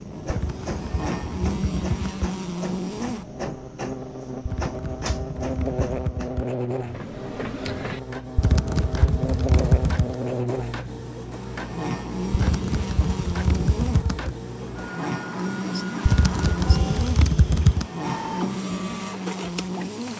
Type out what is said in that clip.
(no speech)